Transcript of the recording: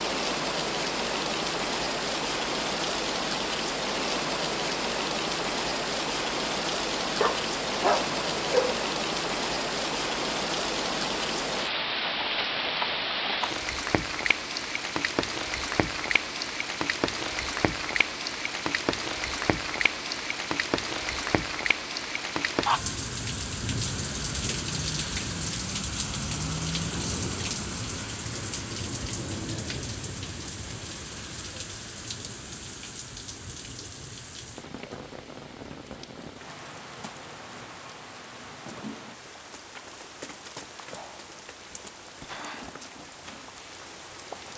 (no speech)